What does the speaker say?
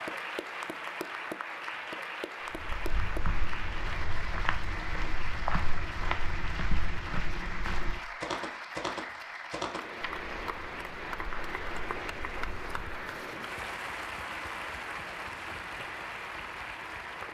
(no speech)